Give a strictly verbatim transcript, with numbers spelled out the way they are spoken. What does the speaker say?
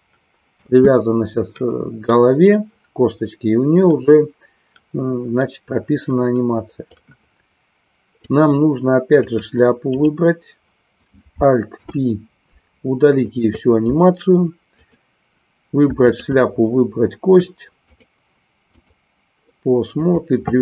привязана сейчас к голове косточки, и у нее уже, значит, прописана анимация. Нам нужно опять же шляпу выбрать, Alt-P, удалить ей всю анимацию, выбрать шляпу, выбрать кость, посмотр и